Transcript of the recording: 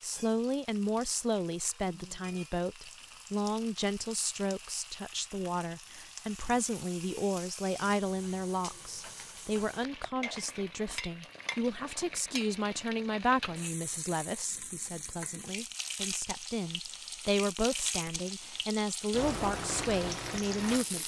Slowly and more slowly sped the tiny boat. Long, gentle strokes touched the water, and presently the oars lay idle in their locks. They were unconsciously drifting. "You will have to excuse my turning my back on you, Mrs. Levis," he said pleasantly, then stepped in. They were both standing, and as the little bark swayed, he made a movement